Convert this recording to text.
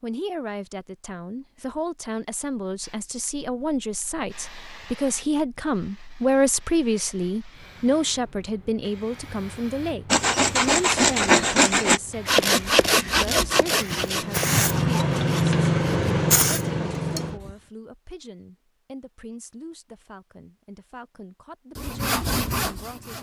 When he arrived at the town, the whole town assembled as to see a wondrous sight, because he had come, whereas previously no shepherd had been able to come from the lake. The man's friend one day said to him, "Well, certainly you have come here." Out of the boar flew a pigeon, and the prince loosed the falcon, and the falcon caught the pigeon and brought it